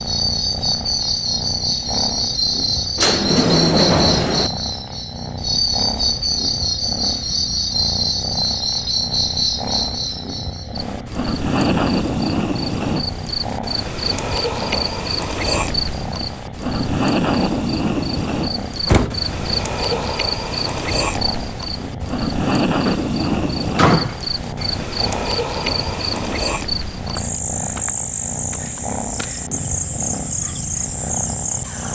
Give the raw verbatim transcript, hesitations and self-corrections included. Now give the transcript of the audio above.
(no speech)